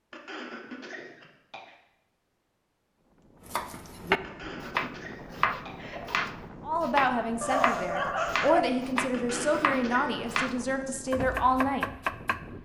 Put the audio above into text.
All about having sent her there, or that he considered her so very naughty as to deserve to stay there all night.